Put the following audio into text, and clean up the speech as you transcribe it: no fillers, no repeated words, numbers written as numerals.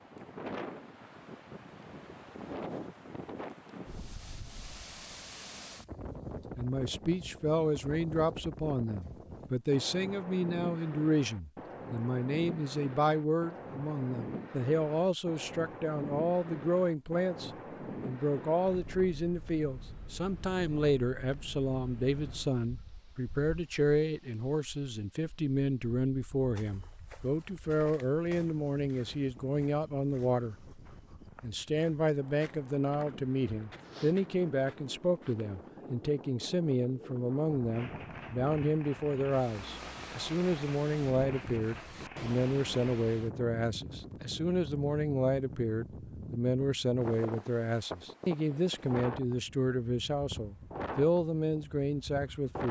And my speech fell as raindrops upon them. But they sing of me now in derision, and my name is a byword among them. The hail also struck down all the growing plants and broke all the trees in the fields. Some time later Absalom, David's son, prepared a chariot and horses and 50 men to run before him. Go to Pharaoh early in the morning as he is going out on the water, and stand by the bank of the Nile to meet him. Then he came back and spoke to them, and taking Simeon from among them, bound him before their eyes. As soon as the morning light appeared, the men were sent away with their asses. He gave this command to the steward of his household: fill the men's grain sacks with food,